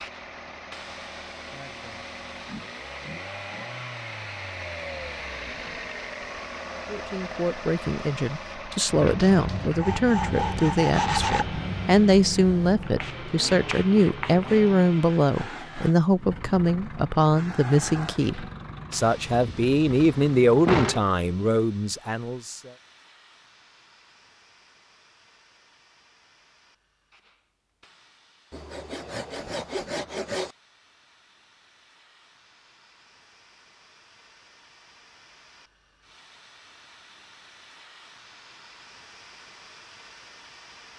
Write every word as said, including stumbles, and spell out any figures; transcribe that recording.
fourteen quart braking engine to slow it down for the return trip through the atmosphere, and they soon left it to search anew every room below in the hope of coming upon the missing key. Such have been, even in the olden time, Rome's annals.